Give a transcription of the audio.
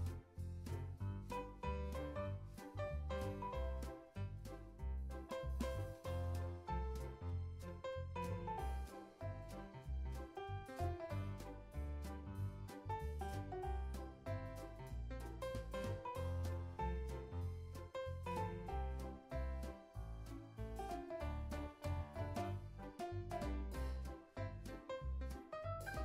(no speech)